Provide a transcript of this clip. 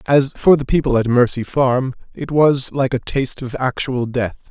As for the people at Mercy Farm, it was like a taste of actual death.